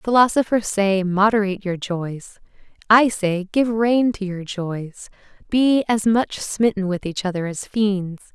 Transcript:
Philosophers say, moderate your joys. I say, give rein to your joys. Be as much smitten with each other as fiends.